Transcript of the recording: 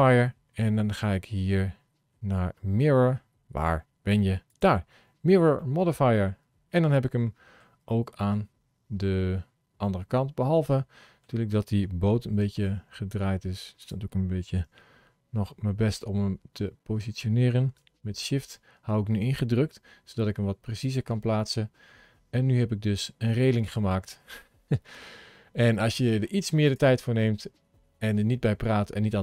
modifier. En dan ga ik hier naar mirror. Waar ben je? Daar. Mirror modifier. En dan heb ik hem ook aan de andere kant. Behalve natuurlijk dat die boot een beetje gedraaid is. Dus dan doe ik een beetje nog mijn best om hem te positioneren. Met shift hou ik nu ingedrukt, zodat ik hem wat preciezer kan plaatsen. En nu heb ik dus een reling gemaakt. En als je er iets meer de tijd voor neemt en er niet bij praat en niet aan